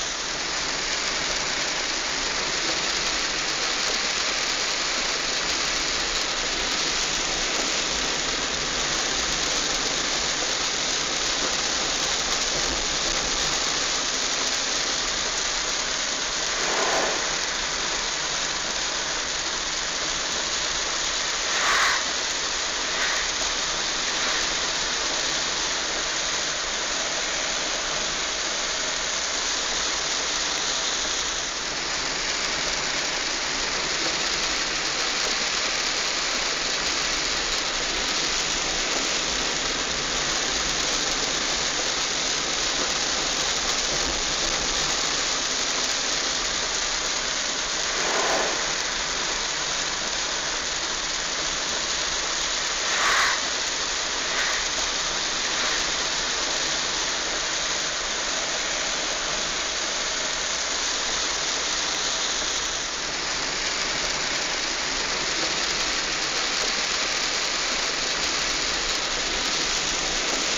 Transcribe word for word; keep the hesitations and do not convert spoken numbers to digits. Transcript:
(no speech)